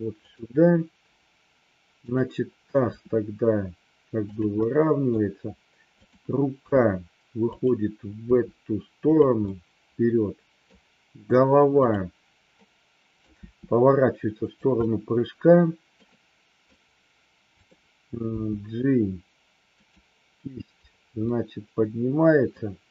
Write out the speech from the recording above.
вот сюда. Значит, таз тогда как бы выравнивается. Рука выходит в эту сторону вперед. Голова поворачивается в сторону прыжка. G, кисть, значит, поднимается.